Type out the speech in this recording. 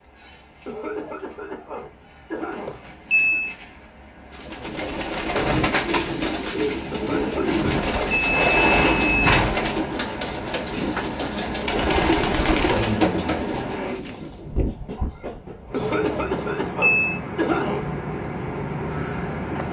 (no speech)